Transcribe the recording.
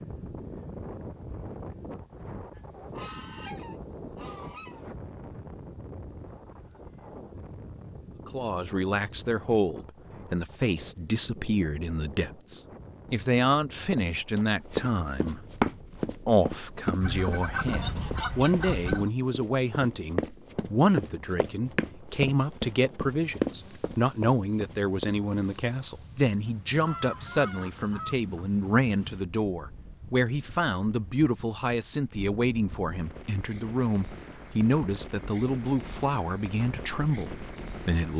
Claws relaxed their hold, and the face disappeared in the depths. If they aren't finished in that time, off comes your head. One day, when he was away hunting, one of the Draken came up to get provisions, not knowing that there was anyone in the castle. Then he jumped up suddenly from the table and ran to the door, where he found the beautiful Hyacinthia waiting for him. Entered the room. He noticed that the little blue flower began to tremble, and it